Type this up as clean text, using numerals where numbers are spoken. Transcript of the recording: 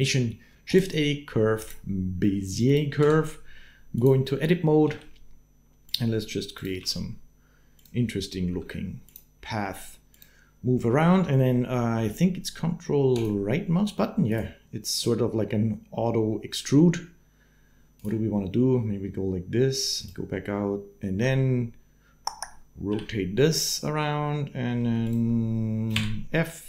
Shift A, curve, Bezier curve, go into edit mode, and let's just create some interesting looking path. Move around, and then I think it's Control right mouse button. Yeah, it's sort of like an auto extrude. What do we want to do? Maybe go like this, go back out, and then rotate this around, and then F